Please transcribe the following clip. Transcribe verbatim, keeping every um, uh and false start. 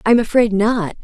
I'm afraid not.